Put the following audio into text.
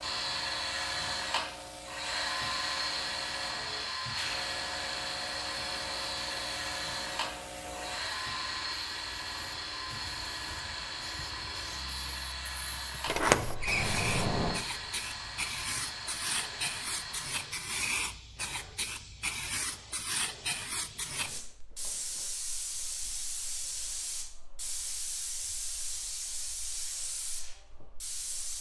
(no speech)